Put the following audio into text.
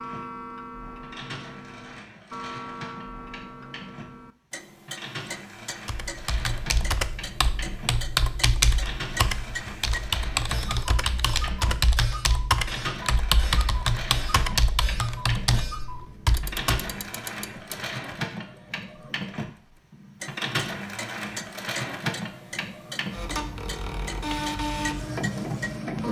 (no speech)